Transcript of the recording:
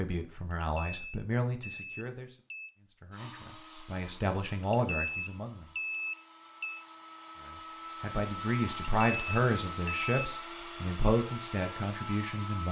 tribute from her allies, but merely to secure their subservience to her interests by establishing oligarchies among them. Had by degrees deprived hers of their ships and imposed instead contributions in